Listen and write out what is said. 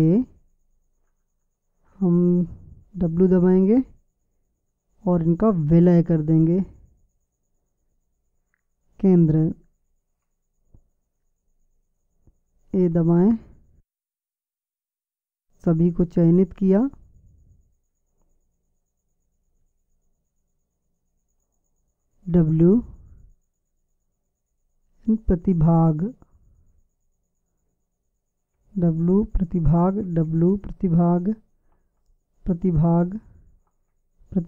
हम W दबाएंगे और इनका विलय कर देंगे केंद्र। A दबाएं, सभी को चयनित किया, W प्रतिभाग, W प्रतिभाग, W प्रतिभाग, प्रतिभाग,